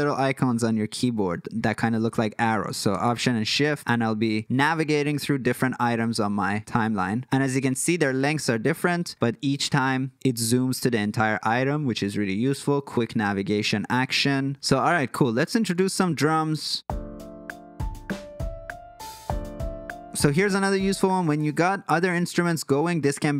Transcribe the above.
little icons on your keyboard that kind of look like arrows. So Option and Shift, and I'll be navigating through different items on my timeline. And as you can see, their lengths are different, but each time it zooms to the entire item, which is really useful. Quick navigation action. So all right, cool. Let's introduce some drums. So here's another useful one. When you got other instruments going, this can